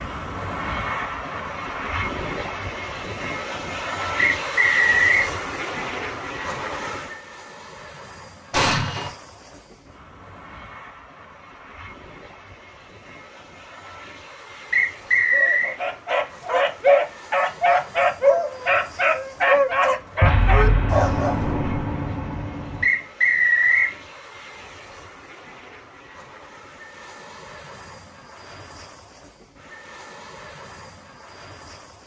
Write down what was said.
(no speech)